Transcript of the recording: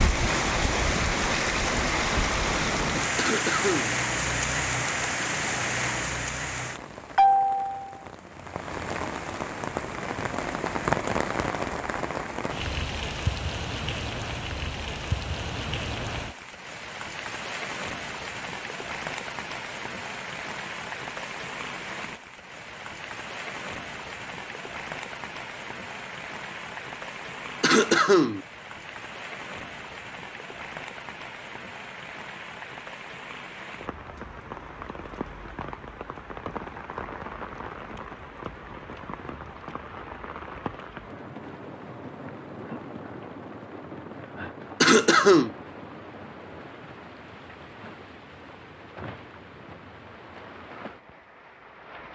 (no speech)